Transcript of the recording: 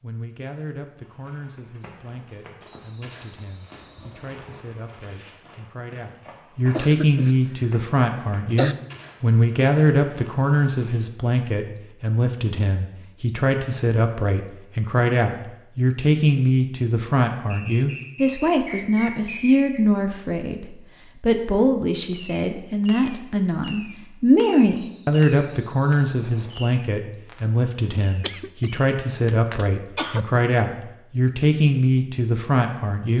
When we gathered up the corners of his blanket and lifted him, he tried to sit upright and cried out, "You're taking me to the front, aren't you?" When we gathered up the corners of his blanket and lifted him, he tried to sit upright and cried out, "You're taking me to the front, aren't you?" His wife was not afeard nor afraid, but boldly she said, and that anon, "Mary!" Gathered up the corners of his blanket and lifted him, he tried to sit upright and cried out, "You're taking me to the front, aren't you?"